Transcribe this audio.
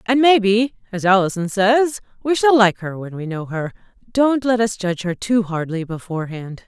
And maybe, as Allison says, we shall like her when we know her. Don't let us judge her too hardly beforehand.